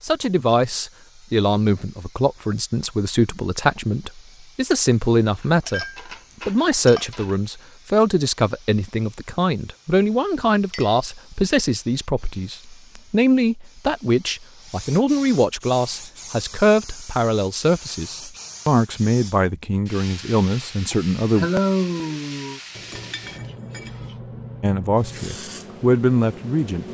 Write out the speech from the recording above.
Such a device, the alarm movement of a clock for instance with a suitable attachment, is a simple enough matter, but my search of the rooms failed to discover anything of the kind. But only one kind of glass possesses these properties, namely that which, like an ordinary watch glass, has curved parallel surfaces. Remarks made by the king during his illness and certain other Anne of Austria, who had been left regent